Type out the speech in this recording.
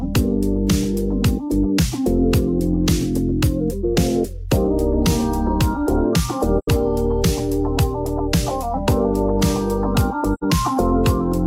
(no speech)